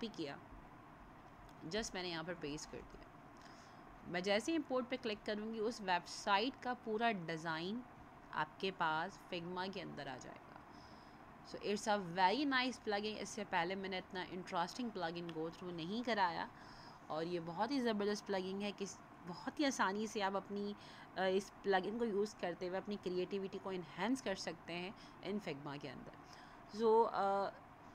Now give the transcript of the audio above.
Copy किया, just मैंने यहाँ पर पेस्ट कर दिया। मैं जैसे इंपोर्ट पे क्लिक करूँगी उस वेबसाइट का पूरा डिज़ाइन आपके पास फिग्मा के अंदर आ जाएगा। So it's a very nice plugin. इससे पहले मैंने इतना इंटरेस्टिंग प्लगइन गो थ्रू नहीं कराया और ये बहुत ही ज़बरदस्त प्लगइन है कि बहुत ही आसानी से आप अपनी इस प्लगइन को यूज़ करते हुए अपनी क्रिएटिविटी को इन्हेंस कर सकते हैं इन फिग्मा के अंदर। सो